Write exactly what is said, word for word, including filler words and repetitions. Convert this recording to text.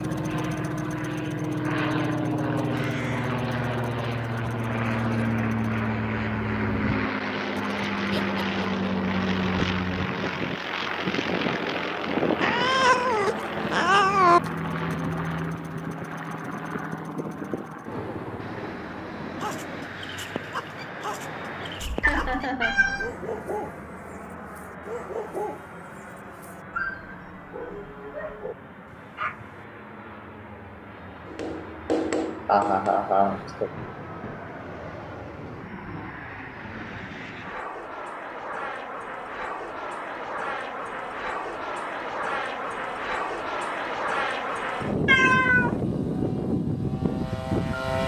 Hahaha.